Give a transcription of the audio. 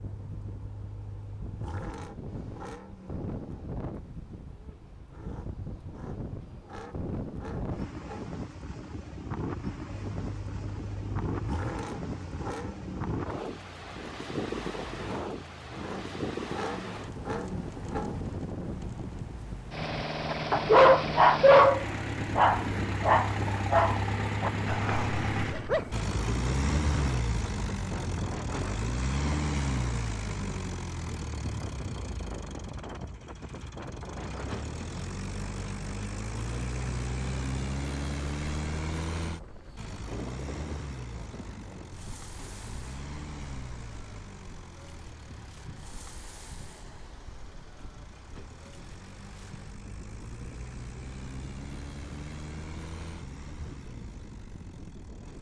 (no speech)